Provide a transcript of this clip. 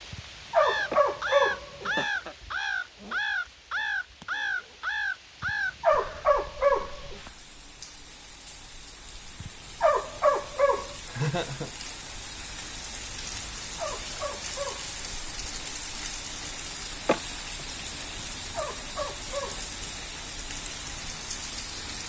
(no speech)